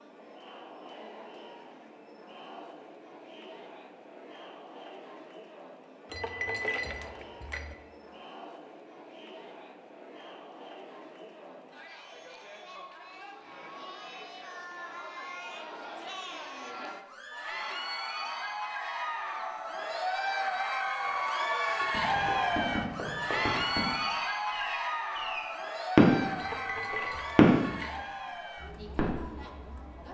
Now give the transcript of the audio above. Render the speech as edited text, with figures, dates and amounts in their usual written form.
(no speech)